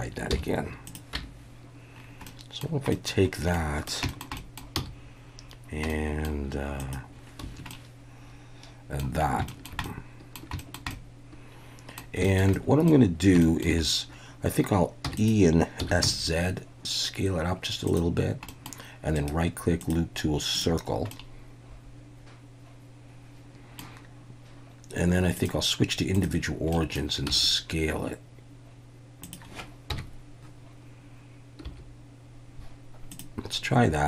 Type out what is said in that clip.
Write that again. So if I take that and that, and what I'm going to do is I think I'll E and SZ, scale it up just a little bit, and then right click, loop tool, circle. And then I think I'll switch to individual origins and scale it. Let's try that.